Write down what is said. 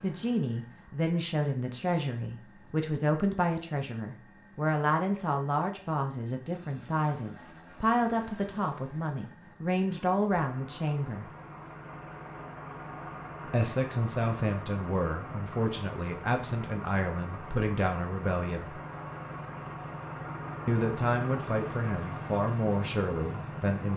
The genie then showed him the treasury, which was opened by a treasurer, where Aladdin saw large vases of different sizes, piled up to the top with money, ranged all round the chamber. Essex and Southampton were, unfortunately, absent in Ireland, putting down a rebellion. He knew that time would fight for him far more surely than